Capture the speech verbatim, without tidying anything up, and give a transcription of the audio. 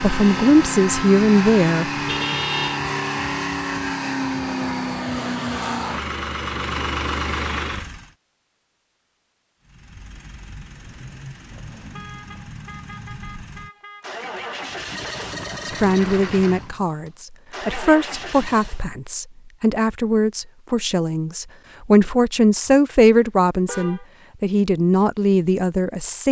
but from glimpses here and there, crammed with a game at cards, at first for halfpence, and afterwards for shillings, when fortune so favoured Robinson that he did not leave the other a